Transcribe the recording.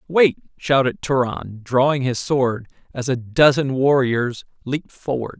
"Wait!" shouted Turan, drawing his sword as a dozen warriors leaped forward.